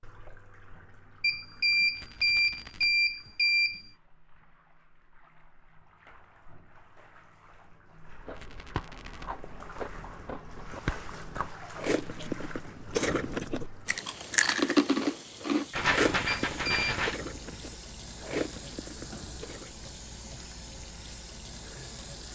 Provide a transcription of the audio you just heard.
(no speech)